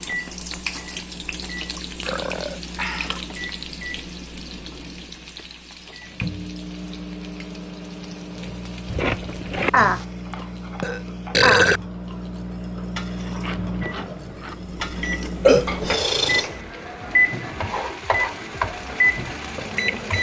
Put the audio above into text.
(no speech)